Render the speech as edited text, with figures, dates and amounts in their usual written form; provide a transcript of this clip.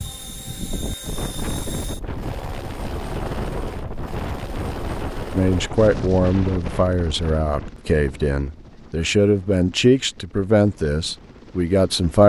Remains quite warm, though the fires are out, caved in. There should have been cheeks to prevent this. We got some fire